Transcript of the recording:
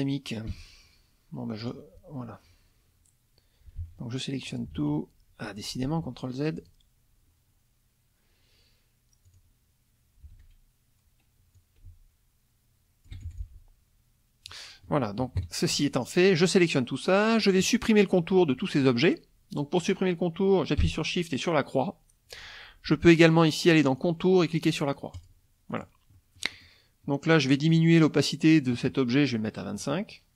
dynamique. Bon ben voilà. Donc je sélectionne tout. Ah, décidément, CTRL Z. Voilà, donc ceci étant fait, je sélectionne tout ça, je vais supprimer le contour de tous ces objets. Donc pour supprimer le contour, j'appuie sur Shift et sur la croix. Je peux également ici aller dans Contour et cliquer sur la croix. Voilà. Donc là, je vais diminuer l'opacité de cet objet, je vais le mettre à 25.